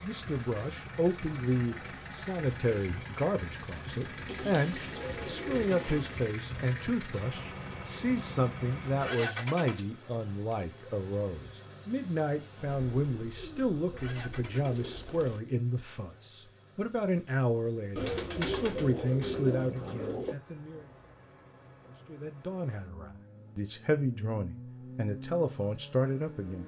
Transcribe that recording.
Mr. Brush opened the sanitary garbage closet, and, screwing up his face and toothbrush, seized something that was mighty unlike a rose. Midnight found Wimley still looking the pajamas squarely in the fuzz. But about an hour later, the slippery thing slid out again at the near poster that dawn had arrived. Its heavy droning, and the telephone started up again.